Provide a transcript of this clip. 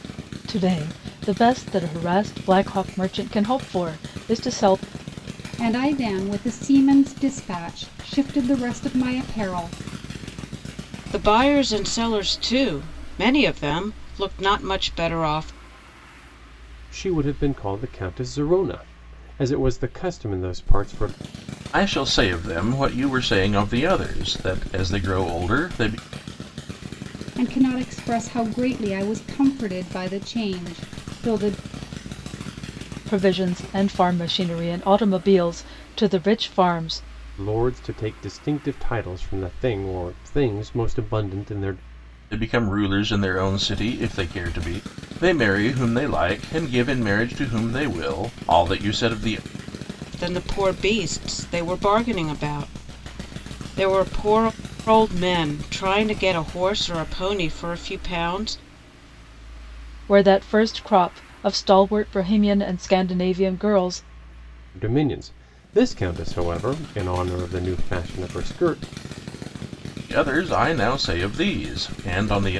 Today, the best that a harassed Black Hawk merchant can hope for is to sell. And I then, with the seaman's dispatch, shifted the rest of my apparel. The buyers and sellers, too, many of them, looked not much better off. She would have been called the Countess Zerona, as it was the custom in those parts for... I shall say of them what you were saying of the others, that as they grow older, they... And cannot express how greatly I was comforted by the change, though the provisions and farm machinery and automobiles to the rich farms, lords to take distinctive titles from the thing or things most abundant in their... They become rulers in their own city if they care to be. They marry whom they like and give in marriage to whom they will. All that you said of the... Then the poor beasts they were bargaining about. There were poor old men trying to get a horse or a pony for a few pounds. Where that first crop of stalwart Bohemian and Scandinavian girls... Dominions. This countess, however, in honor of the new fashion of her skirt... The others I now say of these, and on the...